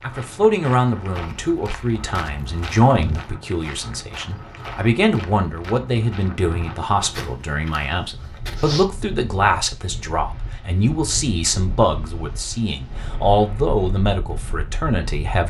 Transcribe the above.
After floating around the room 2 or 3 times, enjoying the peculiar sensation, I began to wonder what they had been doing at the hospital during my absence. But look through the glass at this drop, and you will see some bugs worth seeing, although the medical fraternity have